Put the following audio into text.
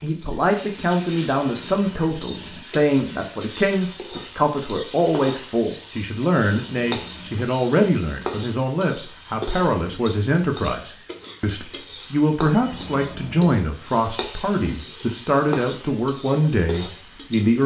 He politely counted me down the sum total, saying that for the king, his coffers were always full. He should learn, nay, she had already learned from his own lips, how perilous was his enterprise. You will perhaps like to join a frost party that started out to work one day in the